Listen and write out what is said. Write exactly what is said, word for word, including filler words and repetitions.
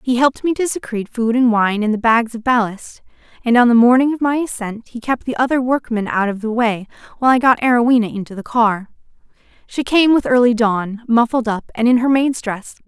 He helped me to secrete food and wine in the bags of ballast, and on the morning of my ascent he kept the other workmen out of the way while I got Arowhena into the car. She came with early dawn, muffled up and in her maid's dress,